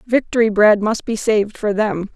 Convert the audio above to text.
Victory bread must be saved for them.